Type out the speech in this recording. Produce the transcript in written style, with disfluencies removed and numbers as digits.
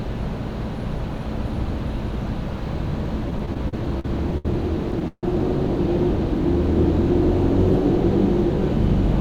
(no speech)